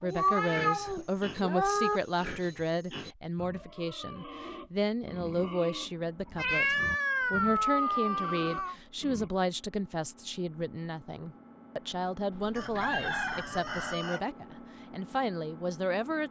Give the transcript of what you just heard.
Rebecca rose, overcome with secret laughter, dread, and mortification. Then, in a low voice, she read the couplet. When her turn came to read, she was obliged to confess that she had written nothing. But child had wonderful eyes, except the same Rebecca. And finally, was there ever a